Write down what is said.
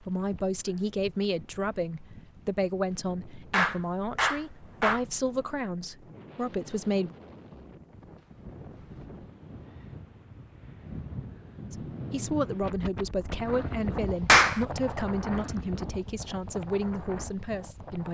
For my boasting, he gave me a drubbing, the beggar went on, and for my archery, 5 silver crowns. Robert was made... He swore that Robin Hood was both coward and villain, not to have come into Nottingham to take his chance of winning the horse and purse in both